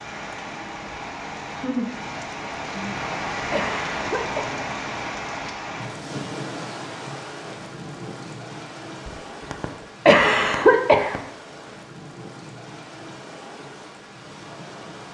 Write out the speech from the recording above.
(no speech)